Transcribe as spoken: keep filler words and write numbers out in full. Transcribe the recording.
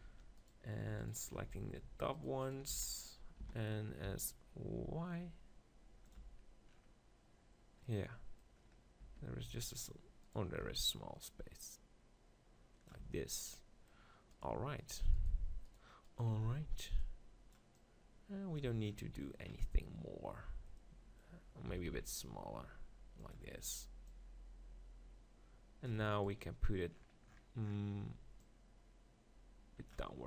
and selecting the top ones, and as Y. Yeah, there is just a oh there is small space like this. All right, all right. Uh, we don't need to do anything more. Uh, maybe a bit smaller, like this. And now we can put it um, a bit downward.